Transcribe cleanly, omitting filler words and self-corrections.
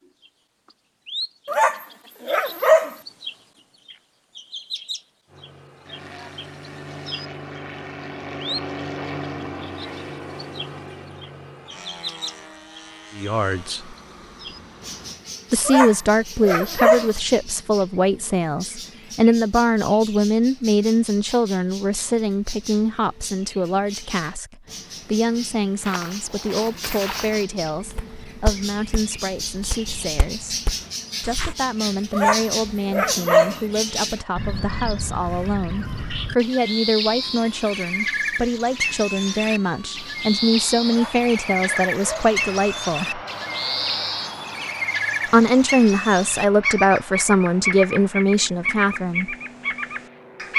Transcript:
Yards. The sea was dark blue, covered with ships full of white sails, and in the barn old women, maidens, and children were sitting picking hops into a large cask. The young sang songs, but the old told fairy tales of mountain sprites and soothsayers. Just at that moment the merry old man came in, who lived up atop of the house all alone, for he had neither wife nor children, but he liked children very much, and knew so many fairy tales that it was quite delightful. On entering the house, I looked about for someone to give information of Catherine.